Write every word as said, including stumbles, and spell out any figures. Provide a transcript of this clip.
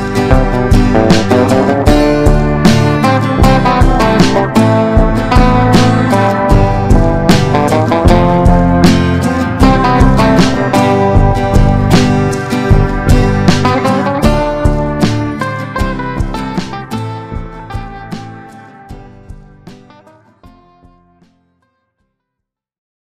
(no speech)